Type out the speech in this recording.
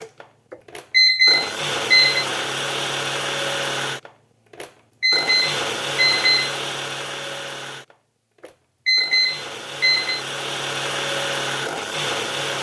(no speech)